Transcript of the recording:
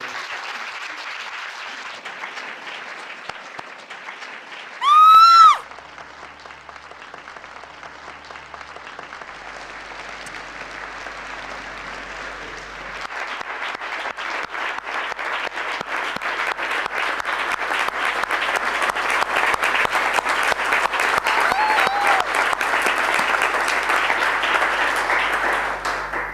(no speech)